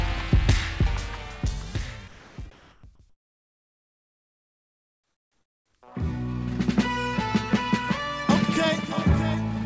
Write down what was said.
(no speech)